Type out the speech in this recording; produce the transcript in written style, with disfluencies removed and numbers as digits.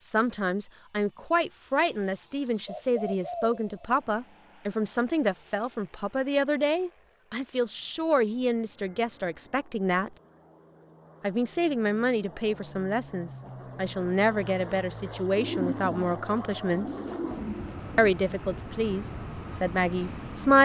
Sometimes I'm quite frightened that Stephen should say that he has spoken to Papa. And from something that fell from Papa the other day, I feel sure he and Mr. Guest are expecting that. I've been saving my money to pay for some lessons. I shall never get a better situation without more accomplishments. Very difficult to please, said Maggie, smiling.